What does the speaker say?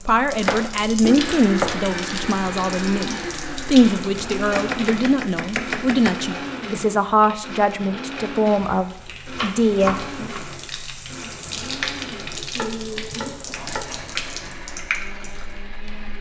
Prior Edward added many things to those which Myles already knew, things of which the Earl either did not know or did not choose. This is a harsh judgment to form of dear.